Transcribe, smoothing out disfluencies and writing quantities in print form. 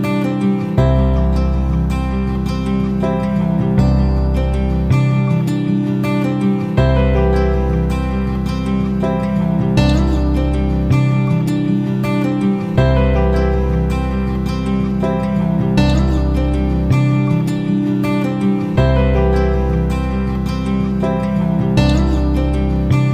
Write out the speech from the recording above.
(no speech)